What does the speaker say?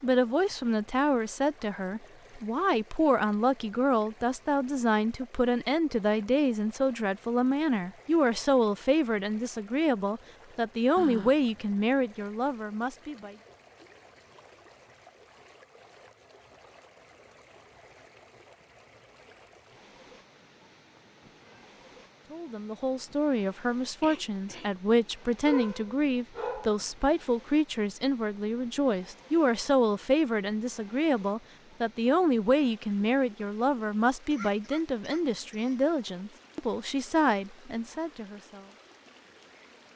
But a voice from the tower said to her, "Why, poor unlucky girl, dost thou design to put an end to thy days in so dreadful a manner? You are so ill-favored and disagreeable that the only way you can merit your lover must be by..." Told them the whole story of her misfortunes, at which, pretending to grieve, those spiteful creatures inwardly rejoiced. "You are so ill-favored and disagreeable that the only way you can merit your lover must be by dint of industry and diligence." She sighed, and said to herself,